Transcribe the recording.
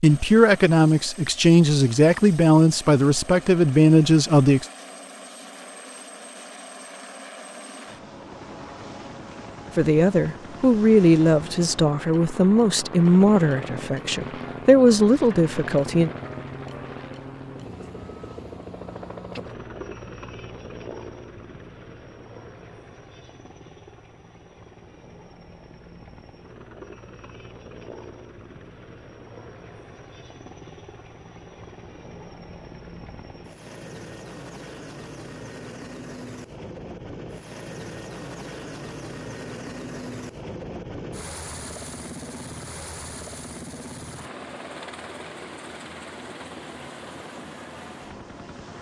In pure economics, exchange is exactly balanced by the respective advantages of the exchange. For the other, who really loved his daughter with the most immoderate affection, there was little difficulty in